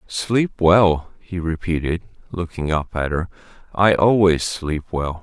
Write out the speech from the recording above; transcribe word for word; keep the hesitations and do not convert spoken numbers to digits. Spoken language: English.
"Sleep well," he repeated, looking up at her. "I always sleep well."